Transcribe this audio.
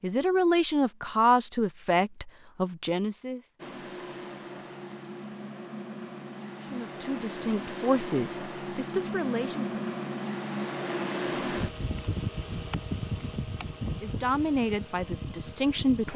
Is it a relation of cause to effect of Genesis? Of two distinct forces. Is this relation is dominated by the distinction between